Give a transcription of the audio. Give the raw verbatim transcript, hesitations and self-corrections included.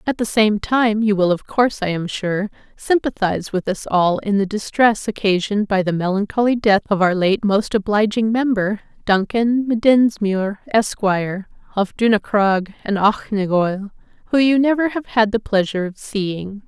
At the same time, you will, of course, I am sure, sympathize with us all in the distress occasioned by the melancholy death of our late most obliging member, Duncan Dinsmuir, Esquire, of Dunacrog and Auchnagoil, who you never have had the pleasure of seeing.